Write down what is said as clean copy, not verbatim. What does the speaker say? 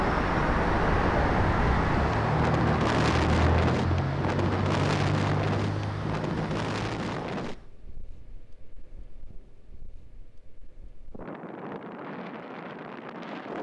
(no speech)